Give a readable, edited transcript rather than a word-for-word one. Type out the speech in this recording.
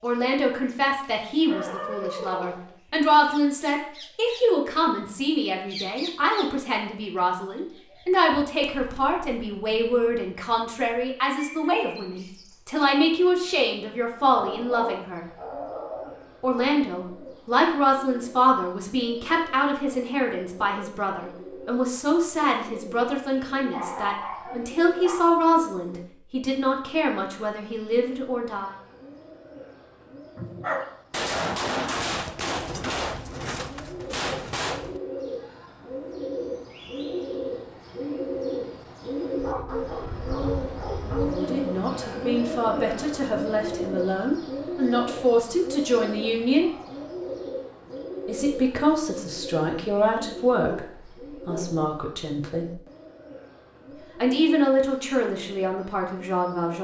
Orlando confessed that he was the foolish lover, and Rosalind said, "If you will come and see me every day, I will pretend to be Rosalind, and I will take her part and be wayward and contrary, as is the way of women, till I make you ashamed of your folly in loving her." Orlando, like Rosalind's father, was being kept out of his inheritance by his brother, and was so sad at his brother's unkindness that, until he saw Rosalind, he did not care much whether he lived or died. Would it not have been far better to have left him alone, and not forced him to join the union? "Is it because of the strike you're out of work?" asked Margaret gently. And even a little churlishly on the part of Jean Valjean.